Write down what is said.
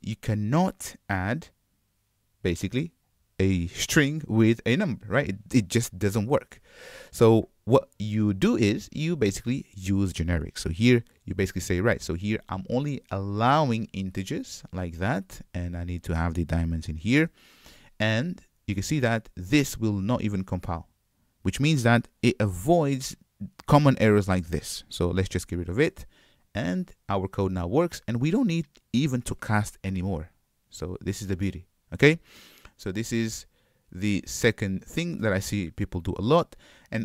you cannot add basically a string with a number, right? It just doesn't work. So what you do is you basically use generic. So here you basically say, right, so here I'm only allowing integers like that, and I need to have the diamonds in here, and you can see that this will not even compile, which means that it avoids common errors like this. So let's just get rid of it, and our code now works, and we don't need even to cast anymore. So this is the beauty. Okay, so this is the second thing that I see people do a lot. And